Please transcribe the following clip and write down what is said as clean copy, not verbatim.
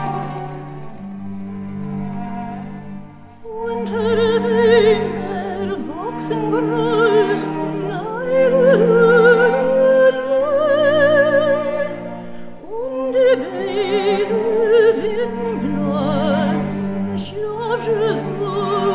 (no speech)